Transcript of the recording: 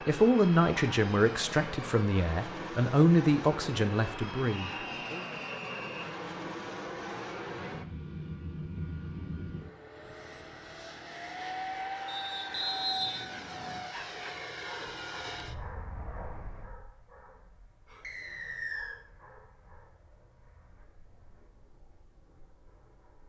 If all the nitrogen were extracted from the air and only the oxygen left to breathe,